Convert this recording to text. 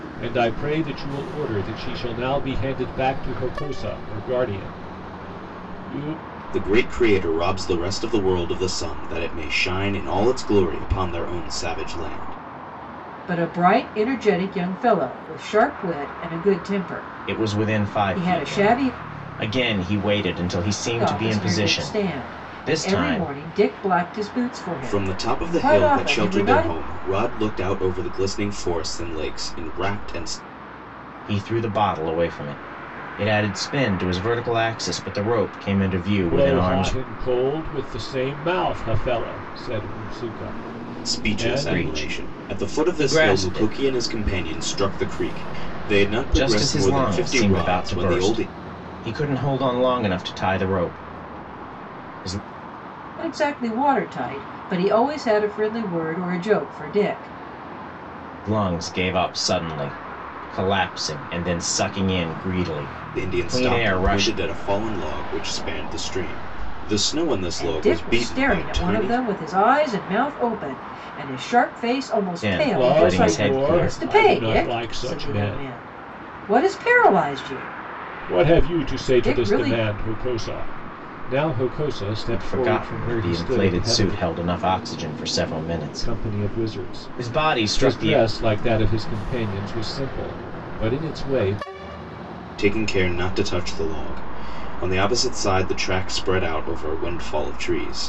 and I pray that you will order that she shall now be handed back to Hokosa, her guardian. The great Creator robs the rest of the world of the sun, that it may shine in all its glory upon their own savage land. But a bright, energetic young fellow, with sharp wit and a good temper. It was within 5 feet. He had a shabby... Again, he waited until he seemed to be in position. This time... Every morning, Dick blacked his boots for him. From the top of the hill that sheltered their home, Rod looked out over the glistening forests and lakes, enwrapped and... He threw the bottle away from it. It added spin to his vertical axis, but the rope came into view within arms. Hot and cold with the same mouth, a fellow, said Umsuka. Speechless admiration. At the foot of this hill, Mukoki and his companions struck the creek. They had not progressed more than 50 rods when the old... He couldn't hold on long enough to tie the rope. Not exactly watertight, but he always had a friendly word or a joke for Dick. Lungs gave up suddenly, collapsing and then sucking in greedily. The Indian stopped and pointed at a fallen log which spanned the stream. The snow on this log was beaten staring at one of them with his eyes and mouth open, and his sharp face almost pale. Letting his head clear. What's to pay, Dick? Said the old man. What has paralyzed you? What have you to say to this demand, Hokosa? Now Hokosa stepped forward from where he stood. The inflated suit held enough oxygen for several minutes. Company of wizards. His body struck the dress, like that of his companions, was simple, but in its way... Taking care not to touch the log. On the opposite side, the track spread out over a windfall of trees.